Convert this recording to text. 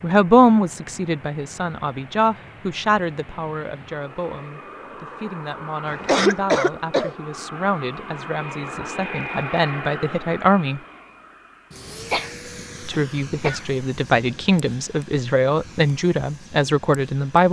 Rehoboam was succeeded by his son Abijah, who shattered the power of Jeroboam, defeating that monarch in battle after he was surrounded, as Ramses II had been, by the Hittite army. To review the history of the divided kingdoms of Israel and Judah, as recorded in the Bible,